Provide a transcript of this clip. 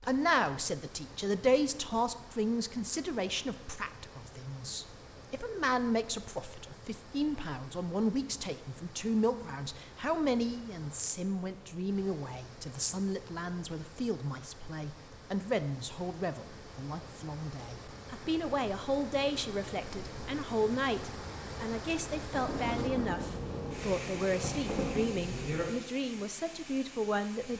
"And now," said the teacher, "the day's task brings consideration of practical things. If a man makes a profit of £15 on 1 week's take from 2 milk rounds, how many—" And Sim went dreaming away to the sunlit lands where the field mice play, and wrens hold revel the lifelong day. "I've been away a whole day," she reflected, "and a whole night, and I guess they've felt badly enough. Thought they were asleep or dreaming, and the dream was such a beautiful one that they